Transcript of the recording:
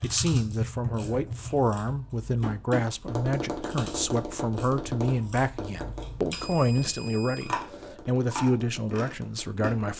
It seemed that from her white forearm within my grasp, a magic current swept from her to me and back again. Old coin instantly ready, and with a few additional directions regarding my